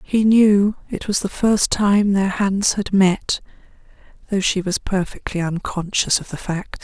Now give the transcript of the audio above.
He knew it was the first time their hands had met, though she was perfectly unconscious of the fact.